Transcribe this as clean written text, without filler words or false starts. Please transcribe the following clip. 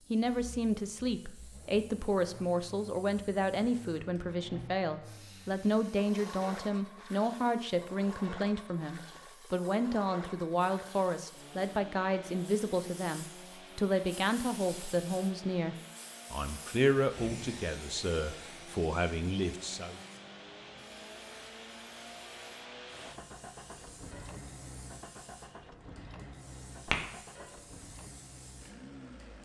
He never seemed to sleep, ate the poorest morsels, or went without any food when provision failed. Let no danger daunt him, no hardship wring complaint from him, but went on through the wild forest, led by guides invisible to them, till they began to hope that home was near. I'm clearer altogether, sir, for having lived so.